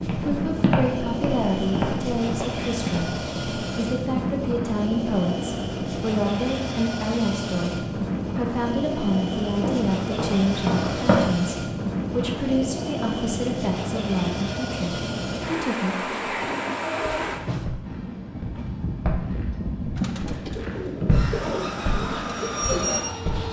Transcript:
Proof of the great popularity of tales of history is the fact that the Italian poets, Boiardo and Ariosto, have founded upon it the idea of the two angelic passions, which produced the opposite effects of love and hatred. Who took it?